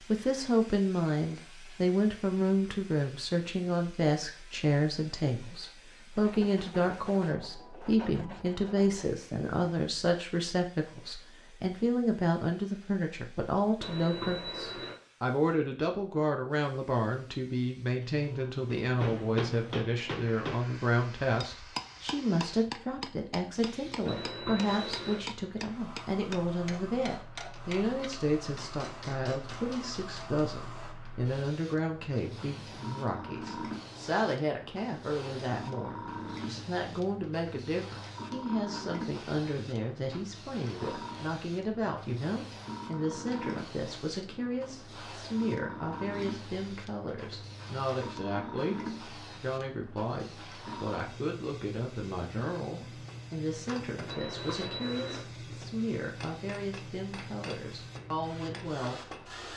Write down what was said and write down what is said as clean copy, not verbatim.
With this hope in mind, they went from room to room, searching on desks, chairs, and tables, poking into dark corners, peeping into vases and other such receptacles, and feeling about under the furniture, but all to no purpose. I've ordered a double guard around the barn to be maintained until the animal boys have finished their on-the-ground task. She must have dropped it accidentally, perhaps when she took it off, and it rolled under the bed. The United States has stockpiled 26 dozen in an underground cave deep in the Rockies. Sally had a calf earlier that morning. Is that going to make a difference? He has something under there that he's playing with, knocking it about, you know. In the center of this was a curious smear of various dim colors. Not exactly, Johnny replied, but I could look it up in my journal. In the center of this was a curious smear of various dim colors. All went well.